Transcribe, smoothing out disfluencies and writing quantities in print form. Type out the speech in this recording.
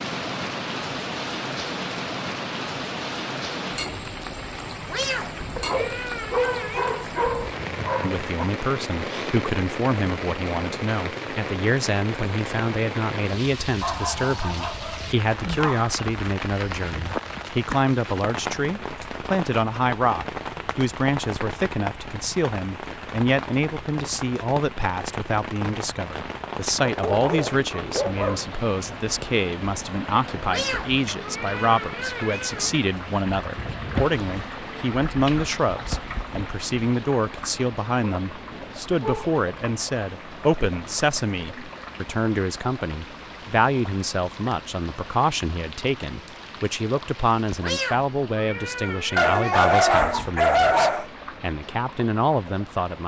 With the only person who could inform him of what he wanted to know. At the year's end, when he found they had not made any attempt to disturb him, he had the curiosity to make another journey. He climbed up a large tree, planted on a high rock, whose branches were thick enough to conceal him, and yet enabled him to see all that passed without being discovered. The sight of all these riches made him suppose that this cave must have been occupied for ages by robbers who had succeeded one another. Accordingly, he went among the shrubs, and perceiving the door concealed behind them, stood before it and said, "Open, Sesame!" Returned to his company, valued himself much on the precaution he had taken, which he looked upon as an infallible way of distinguishing Ali Baba's house from the others, and the captain and all of them thought it